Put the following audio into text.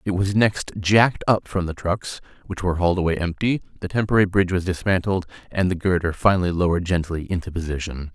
It was next jacked up from the trucks, which were hauled away empty, the temporary bridge was dismantled, and the girder finally lowered gently into position.